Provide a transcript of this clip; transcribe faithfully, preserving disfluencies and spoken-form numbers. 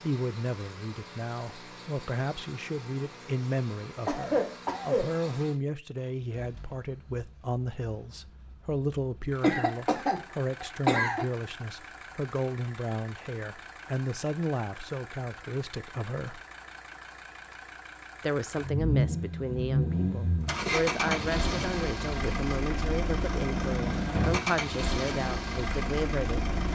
He would never read it now, or perhaps he should read it in memory of her, of her whom yesterday he had parted with on the hills, her little Puritan look, her external girlishness, her golden brown hair, and the sudden laugh so characteristic of her. There was something amiss between the young people, for his eye rested on Rachel with a momentary look of inquiry, unconscious, no doubt, and quickly averted.